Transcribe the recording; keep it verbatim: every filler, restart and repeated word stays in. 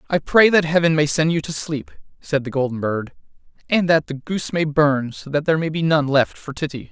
"I pray that heaven may send you to sleep," said the golden bird, "and that the goose may burn so that there may be none left for Titty."